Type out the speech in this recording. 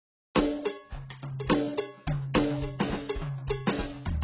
(no speech)